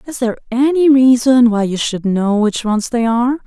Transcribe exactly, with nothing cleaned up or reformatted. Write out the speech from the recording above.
Is there any reason why you should know which ones they are?